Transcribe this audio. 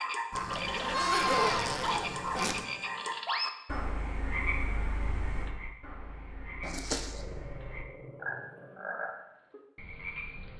(no speech)